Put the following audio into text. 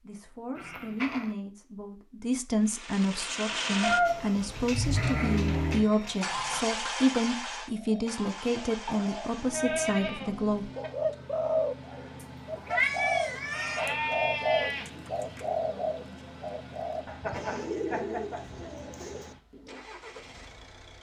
This force eliminates both distance and obstruction and exposes to view the object solved even if it is located on the opposite side of the globe.